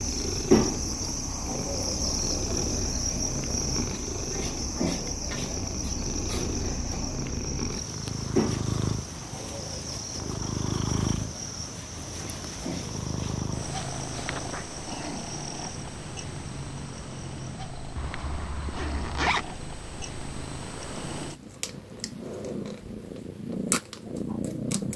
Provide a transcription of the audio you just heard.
(no speech)